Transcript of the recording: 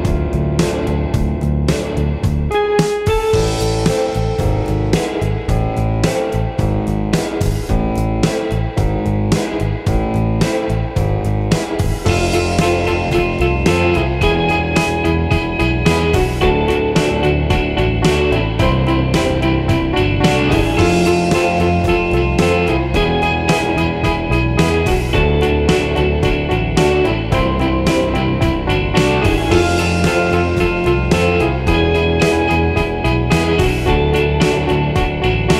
(no speech)